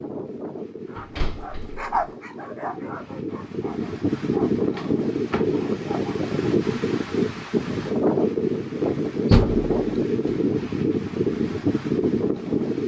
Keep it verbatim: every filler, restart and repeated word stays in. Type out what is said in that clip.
(no speech)